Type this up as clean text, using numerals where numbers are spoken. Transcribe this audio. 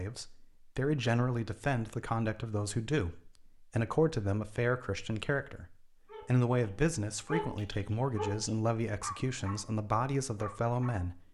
slaves, very generally defend the conduct of those who do, and accord to them a fair Christian character, and in the way of business frequently take mortgages and levy executions on the bodies of their fellow men